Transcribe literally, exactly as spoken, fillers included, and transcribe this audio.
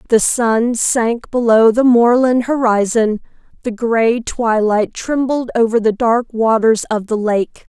The sun sank below the moorland horizon. The gray twilight trembled over the dark waters of the lake.